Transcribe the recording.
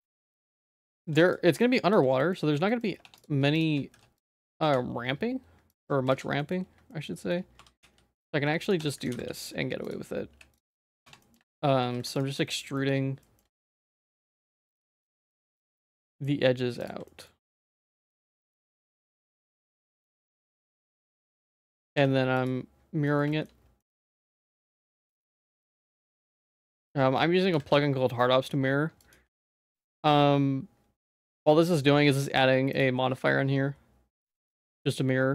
It's going to be underwater, so there's not going to be many ramping, or much ramping, I should say. I can actually just do this and get away with it. So I'm just extruding the edges out. And then I'm mirroring it. I'm using a plugin called HardOps to mirror. All this is doing is adding a modifier in here just to mirror.